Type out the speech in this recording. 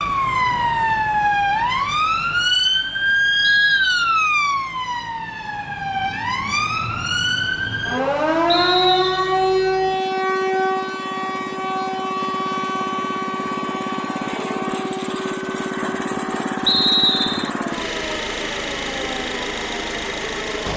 (no speech)